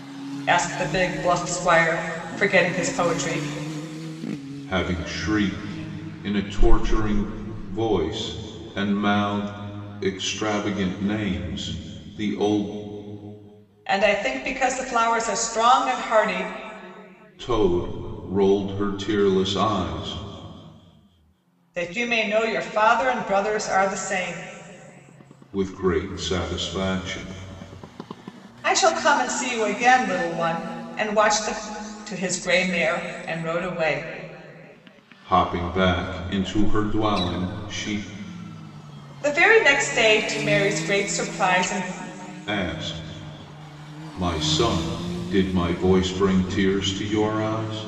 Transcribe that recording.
asked the big, bluff squire, forgetting his poetry. Having shrieked in a torturing voice and mouthed extravagant names, the old... And I think because the flowers are strong and hardy... Toad rolled her tearless eyes. That you may know your father and brothers are the same. With great satisfaction. I shall come and see you again, little one, and watch to his gray mare, and rode away. Hopping back into her dwelling, she... The very next day, to Mary's great surprise and... asked, My son, did my voice bring tears to your eyes?